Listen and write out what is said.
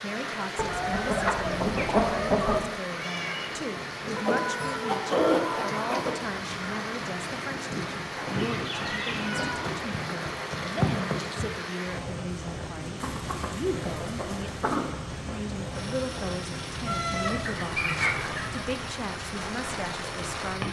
Very toxic medicines for men during this period on. 2. With much good nature, but all the time she never addressed the French teacher in order to keep against attachment to her. Then, said the leader of the amusement party, you go and get acquainted with the little fellows with tanks and knickerbockers, to big chaps whose mustaches were scarlet